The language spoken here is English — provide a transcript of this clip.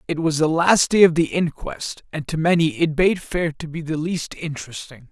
It was the last day of the inquest, and to many it bade fair to be the least interesting.